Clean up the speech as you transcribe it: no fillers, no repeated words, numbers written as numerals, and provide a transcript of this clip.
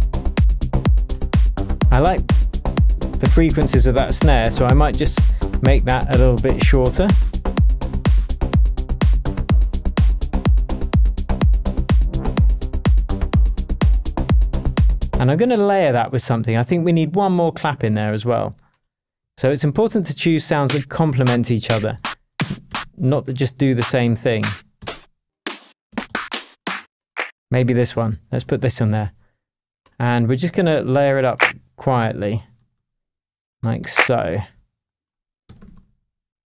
I like the frequencies of that snare, so I might just make that a little bit shorter. And I'm going to layer that with something. I think we need one more clap in there as well. So it's important to choose sounds that complement each other, not that just do the same thing. Maybe this one. Let's put this on there. And we're just going to layer it up quietly, like so.